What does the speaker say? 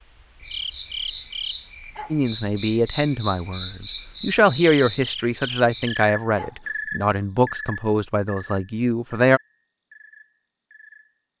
Opinions may be, attend to my words. You shall hear your history such as I think I have read it, not in books composed by those like you, for they are